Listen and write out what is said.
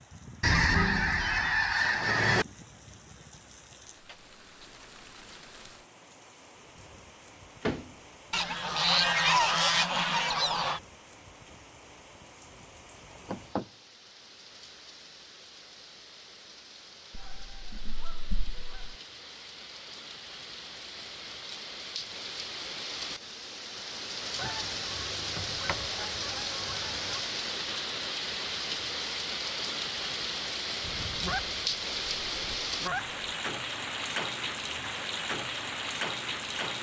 (no speech)